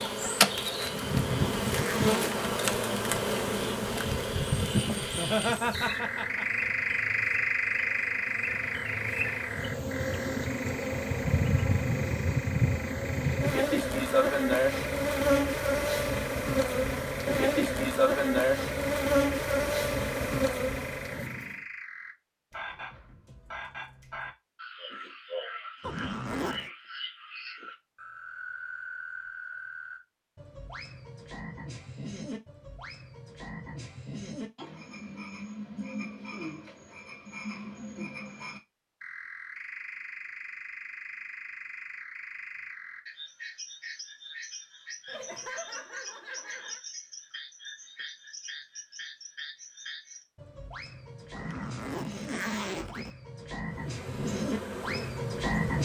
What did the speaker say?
Get these peas up in there. Get these peas up in there.